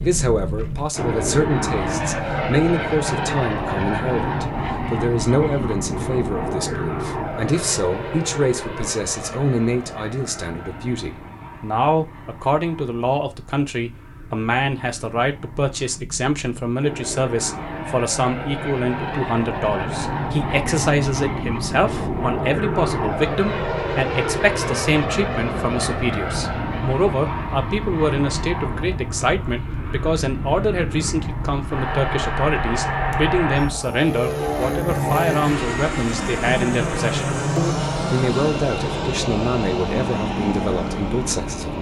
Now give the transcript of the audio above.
It is, however, possible that certain tastes may in the course of time become inherited, but there is no evidence in favor of this belief, and if so, each race would possess its own innate ideal standard of beauty. Now, according to the law of the country, a man has the right to purchase exemption from military service for a sum equivalent to $200. He exercises it himself on every possible victim and expects the same treatment from his superiors. Moreover, our people were in a state of great excitement because an order had recently come from the Turkish authorities bidding them surrender whatever firearms or weapons they had in their possession. We may well doubt if additional mame would ever have been developed in both sexes of